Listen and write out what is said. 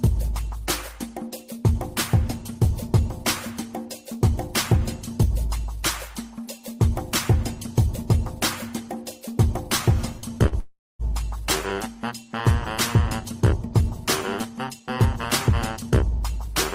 (no speech)